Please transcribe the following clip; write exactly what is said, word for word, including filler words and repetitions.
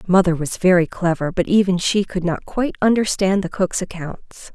Mother was very clever, but even she could not quite understand the cook's accounts.